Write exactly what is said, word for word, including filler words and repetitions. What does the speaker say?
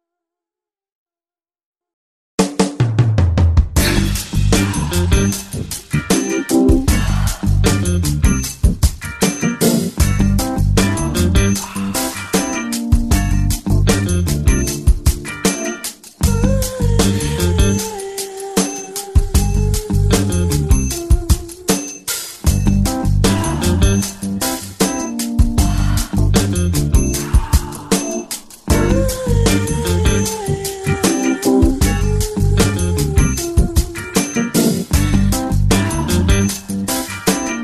(no speech)